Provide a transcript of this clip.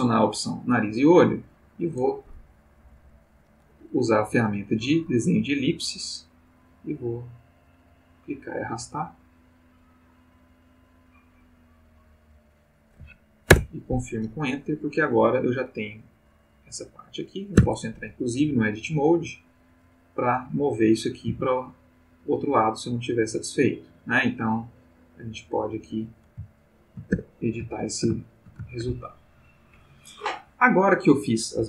a opção nariz e olho e vou usar a ferramenta de desenho de elipses e vou clicar e arrastar e confirmo com Enter, porque agora eu já tenho essa parte aqui. Eu posso entrar inclusive no Edit Mode para mover isso aqui para o outro lado se eu não estiver satisfeito, né? Então a gente pode aqui editar esse resultado. Agora que eu fiz as